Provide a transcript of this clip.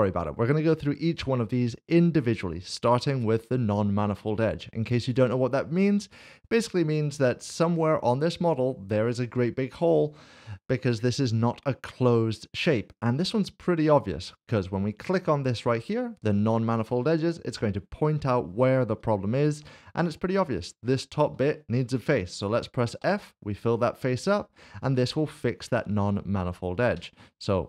worry about it. We're going to go through each one of these individually, starting with the non-manifold edge. In case you don't know what that means, it basically means that somewhere on this model, there is a great big hole because this is not a closed shape. And this one's pretty obvious because when we click on this right here, the non-manifold edges, it's going to point out where the problem is. And it's pretty obvious. This top bit needs a face. So let's press F, we fill that face up, and this will fix that non-manifold edge. So